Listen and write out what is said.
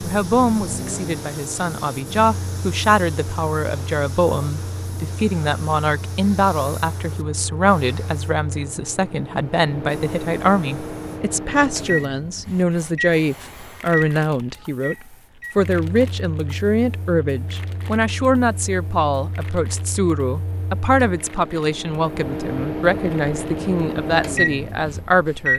Rehoboam was succeeded by his son Abijah, who shattered the power of Jeroboam, defeating that monarch in battle after he was surrounded, as Ramses II had been, by the Hittite army. "Its pasture lands, known as the Jaif, are renowned," he wrote, "for their rich and luxuriant herbage." When Ashur-natsir-pal approached Suru, a part of its population welcomed him, recognized the king of that city as arbiter